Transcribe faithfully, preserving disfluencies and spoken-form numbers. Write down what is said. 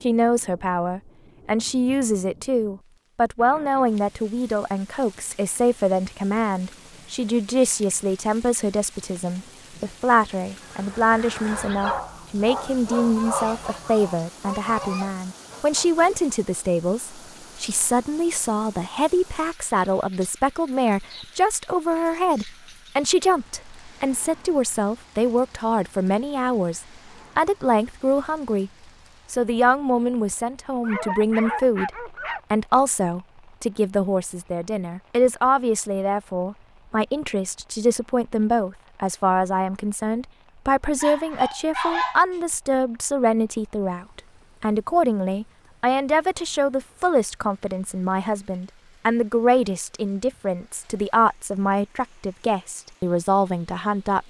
She knows her power, and she uses it too. But well knowing that to wheedle and coax is safer than to command, she judiciously tempers her despotism with flattery and blandishments enough to make him deem himself a favored and a happy man. When she went into the stables, she suddenly saw the heavy pack saddle of the speckled mare just over her head, and she jumped, and said to herself they worked hard for many hours, and at length grew hungry. So the young woman was sent home to bring them food, and also to give the horses their dinner. It is obviously, therefore, my interest to disappoint them both, as far as I am concerned, by preserving a cheerful, undisturbed serenity throughout. And accordingly, I endeavor to show the fullest confidence in my husband, and the greatest indifference to the arts of my attractive guest, resolving to hunt up